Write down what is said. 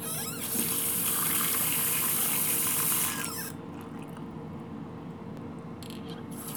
(no speech)